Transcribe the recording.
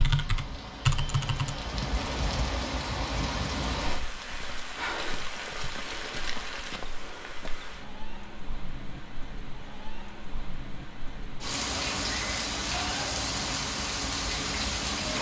(no speech)